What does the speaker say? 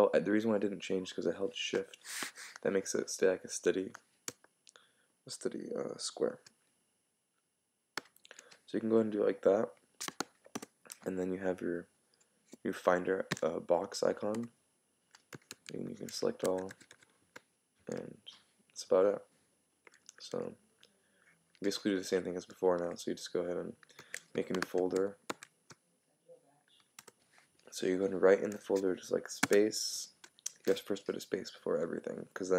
The reason why I didn't change is because I held shift. That makes it stay like a steady square. So you can go ahead and do it like that, and then you have your Finder box icon, and you can select all, and that's about it. So basically do the same thing as before now. So you just go ahead and make a new folder. So you go ahead and write in the folder just like space. You have to first put a space before everything, because then